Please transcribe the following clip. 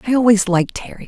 I always liked Harry.